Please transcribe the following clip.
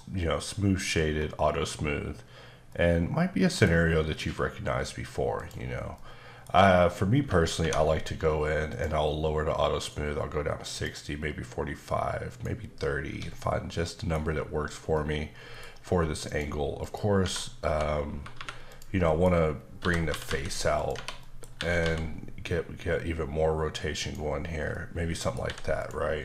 smooth shaded auto smooth, and might be a scenario that you've recognized before. For me personally, I like to go in and I'll lower the auto smooth. I'll go down to 60, maybe 45, maybe 30, and find just a number that works for me for this angle. Of course, I want to bring the face out and get even more rotation going here, maybe something like that, right?